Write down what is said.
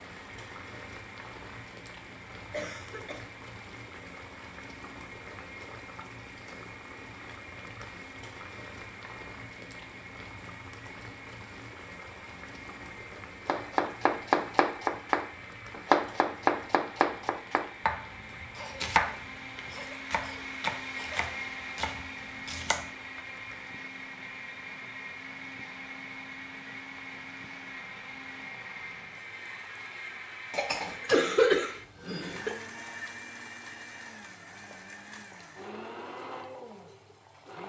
(no speech)